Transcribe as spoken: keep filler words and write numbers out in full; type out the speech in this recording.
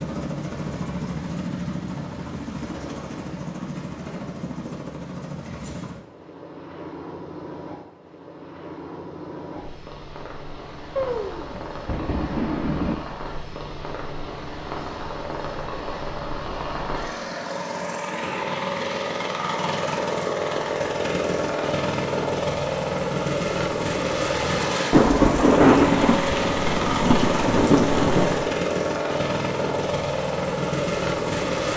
(no speech)